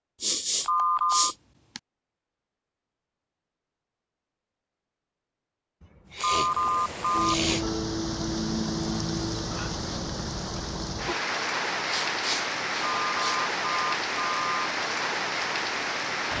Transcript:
(no speech)